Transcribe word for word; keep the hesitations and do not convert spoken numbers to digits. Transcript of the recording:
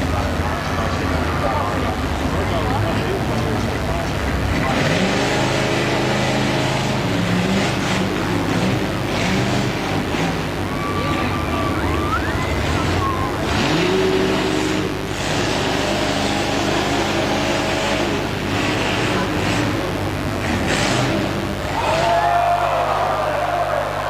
(no speech)